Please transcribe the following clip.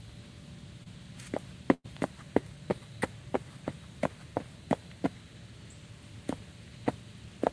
(no speech)